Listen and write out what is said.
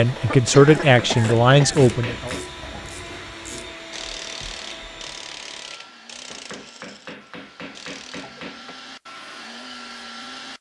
In concerted action, the lines opened.